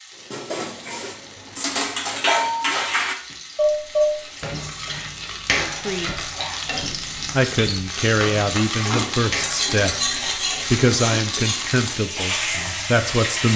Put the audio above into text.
3. I couldn't carry out even the first step, because I am contemptible. That's what's the